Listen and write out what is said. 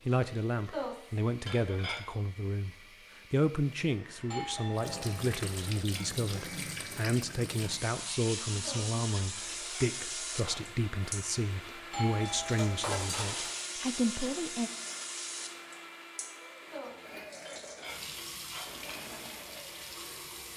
He lighted a lamp, and they went together into the corner of the room. The open chink through which some light still glittered was newly discovered, and, taking a stout sword from his small armoury, Dick thrust it deep into the sea and waved strangely with it. I've been pulling it.